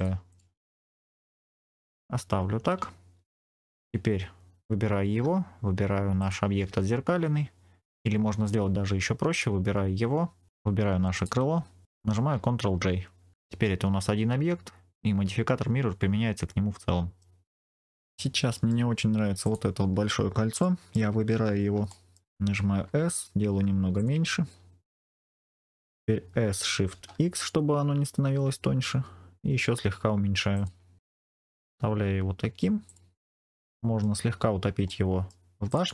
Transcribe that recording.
Оставлю так. Теперь выбираю его, выбираю наш объект отзеркаленный. Или можно сделать даже еще проще. Выбираю его, выбираю наше крыло, нажимаю Ctrl-J. Теперь это у нас один объект, и модификатор Mirror применяется к нему в целом. Сейчас мне не очень нравится вот это вот большое кольцо. Я выбираю его, нажимаю S, делаю немного меньше. Теперь S, Shift, X, чтобы оно не становилось тоньше. И еще слегка уменьшаю. Оставляю его таким. Можно слегка утопить его в башне.